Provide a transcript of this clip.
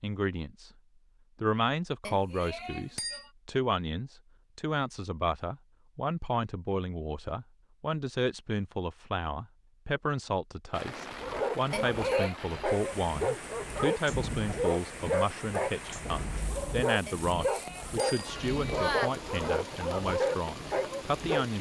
Ingredients: the remains of cold roast goose, 2 onions, 2 ounces of butter, 1 pint of boiling water, 1 dessertspoonful of flour, pepper and salt to taste, 1 tablespoonful of port wine, 2 tablespoonfuls of mushroom ketchup. Then add the rice, which should stew until quite tender and almost dry. Cut the onions